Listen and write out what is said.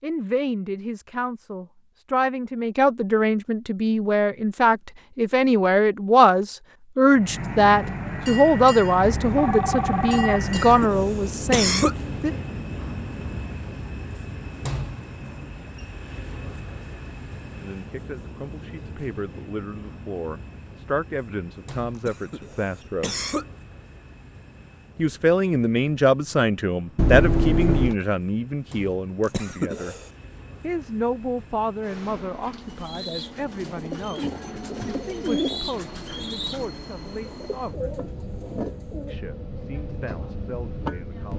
In vain did his counsel, striving to make out the derangement to be where, in fact, if anywhere, it was, urged that, to hold otherwise, to hold that such a being as Goneril was sane. Then kicked at the crumpled sheets of paper that littered the floor, stark evidence of Tom's efforts with Astro. He was failing in the main job assigned to him, that of keeping the unit on an even keel and working together. His noble father and mother occupied, as everybody knows, distinguished posts in the courts of late sovereigns. The ship seemed to bounce delicately in the column.